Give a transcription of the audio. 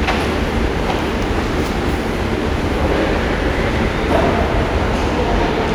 (no speech)